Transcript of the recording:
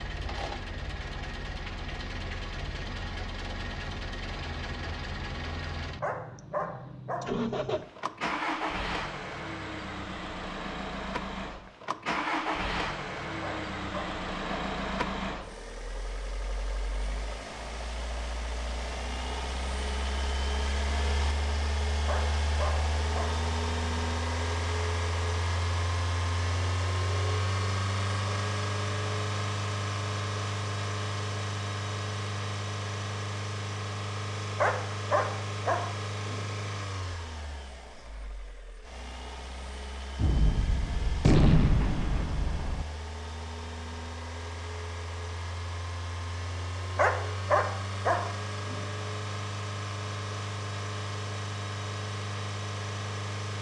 (no speech)